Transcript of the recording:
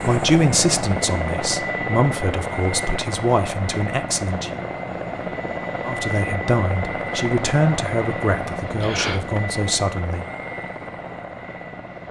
By due insistence on this, Mumford of course put his wife into an excellent humour. After they had dined, she returned to her regret that the girl should have gone so suddenly.